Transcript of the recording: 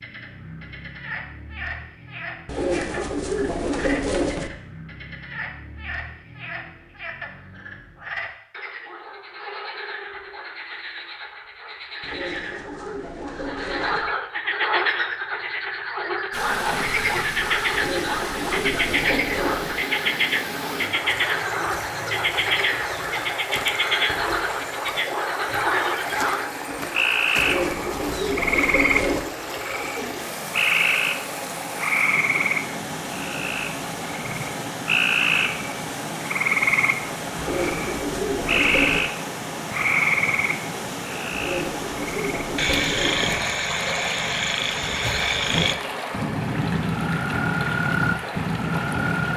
(no speech)